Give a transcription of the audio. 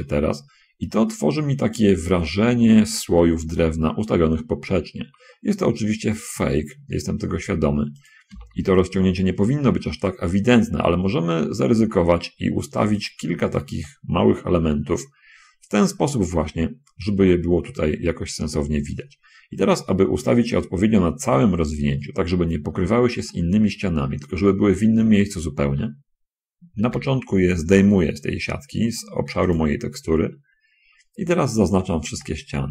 teraz i to tworzy mi takie wrażenie słojów drewna ustawionych poprzecznie. Jest to oczywiście fake, jestem tego świadomy i to rozciągnięcie nie powinno być aż tak ewidentne, ale możemy zaryzykować i ustawić kilka takich małych elementów w ten sposób właśnie, żeby je było tutaj jakoś sensownie widać. I teraz, aby ustawić je odpowiednio na całym rozwinięciu, tak żeby nie pokrywały się z innymi ścianami, tylko żeby były w innym miejscu zupełnie, na początku je zdejmuję z tej siatki, z obszaru mojej tekstury i teraz zaznaczam wszystkie ściany.